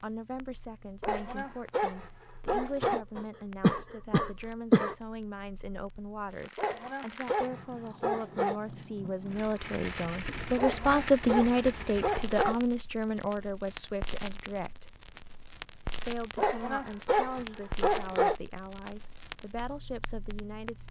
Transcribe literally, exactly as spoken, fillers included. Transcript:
On November second, nineteen fourteen, the English government announced that the Germans were sowing mines in open waters, and that therefore the whole of the North Sea was a military zone. The response of the United States to the ominous German order was swift and direct. Failed to come out and challenge this neutrality of the Allies, the battleships of the United States